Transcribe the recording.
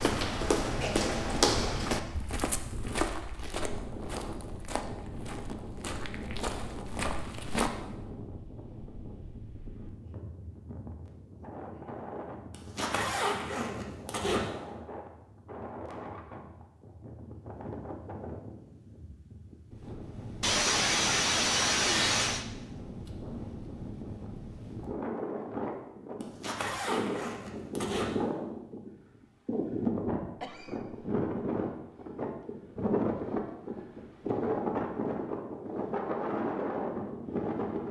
(no speech)